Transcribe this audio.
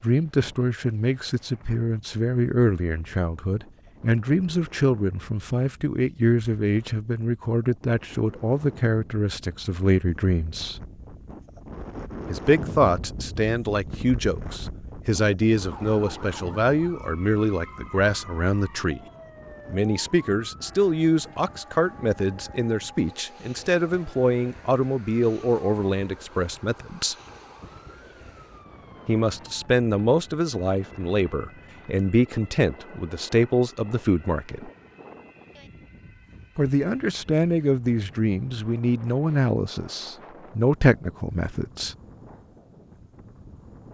Dream distortion makes its appearance very early in childhood, and dreams of children from 5 to 8 years of age have been recorded that showed all the characteristics of later dreams. His big thoughts stand like few jokes. His ideas of no special value are merely like the grass around the tree. Many speakers still use ox cart methods in their speech instead of employing automobile or overland express methods. He must spend the most of his life in labor and be content with the staples of the food market. For the understanding of these dreams, we need no analysis, no technical methods.